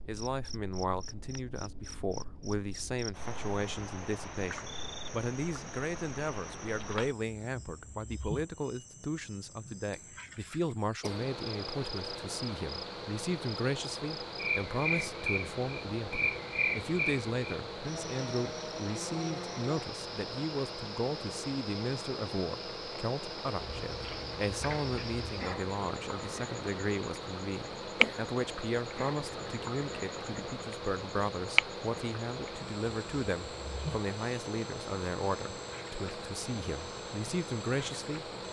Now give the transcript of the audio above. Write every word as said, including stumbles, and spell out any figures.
His life, meanwhile, continued as before, with the same infatuations and dissipation. But in these great endeavors, we are gravely hampered by the political institutions of today. The field marshal made an appointment to see him, received him graciously, and promised to inform the emperor. A few days later, Prince Andrew received notice that he was to go to see the Minister of War, Count Arakchev. A solemn meeting of the Lodge of the Second Degree was convened, at which Pierre promised to communicate to the Petersburg brothers what he had to deliver to them from the highest leaders of their order, to, to see him, received him graciously,